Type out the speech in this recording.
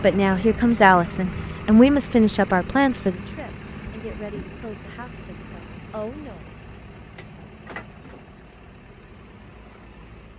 But now here comes Allison, and we must finish up our plans for the trip and get ready to close the house for the summer. Oh, no.